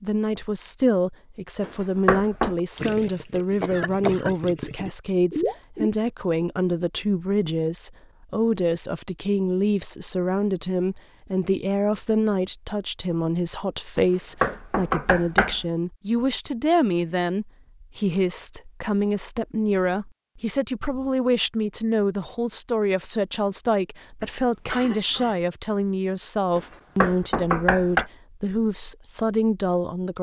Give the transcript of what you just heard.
The night was still, except for the melancholy sound of the river running over its cascades and echoing under the 2 bridges. Odors of decaying leaves surrounded him, and the air of the night touched him on his hot face like a benediction. "You wish to dare me, then?" he hissed, coming a step nearer. "He said you probably wished me to know the whole story of Sir Charles Dyke, but felt kinda shy of telling me yourself." Mounted and rode, the hoofs thudding dull on the ground.